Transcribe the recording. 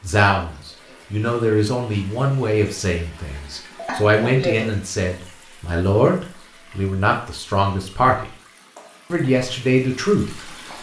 Zounds, you know there is only one way of saying things. So I went in and said, my lord, we were not the strongest party. I heard yesterday the truth.